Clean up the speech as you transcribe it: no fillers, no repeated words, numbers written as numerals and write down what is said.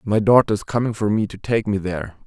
My daughter's coming for me to take me there.